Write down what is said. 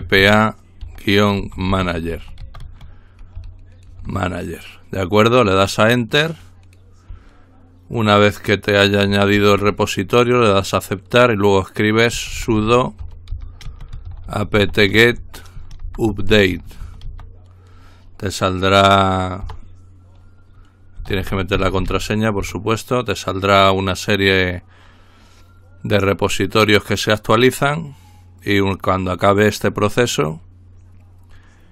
PA-Manager. ¿De acuerdo? Le das a Enter. Una vez que te haya añadido el repositorio, le das a aceptar y luego escribes sudo apt-get update. Te saldrá... Tienes que meter la contraseña, por supuesto. Te saldrá una serie de repositorios que se actualizan. Y cuando acabe este proceso,